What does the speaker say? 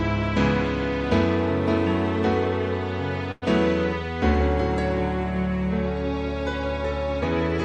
(no speech)